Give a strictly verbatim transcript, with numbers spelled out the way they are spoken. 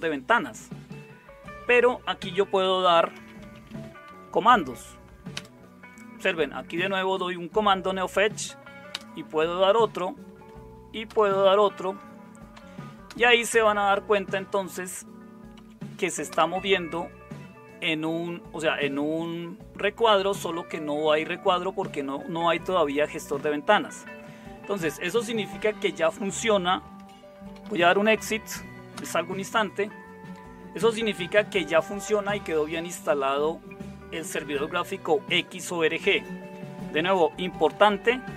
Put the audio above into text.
de ventanas. Pero aquí yo puedo dar comandos. Observen, aquí de nuevo doy un comando neofetch y puedo dar otro y puedo dar otro, y ahí se van a dar cuenta entonces que se está moviendo en un, o sea, en un recuadro, solo que no hay recuadro porque no, no hay todavía gestor de ventanas. Entonces eso significa que ya funciona. Voy a dar un exit, me salgo un instante. Eso significa que ya funciona y quedó bien instalado el servidor gráfico X O R G. De nuevo, importante,